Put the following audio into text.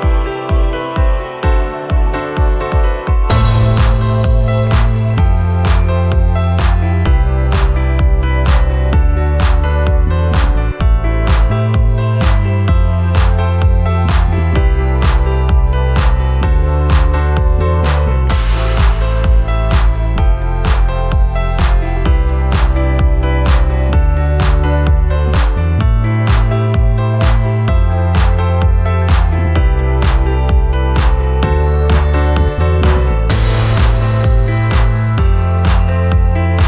(no speech)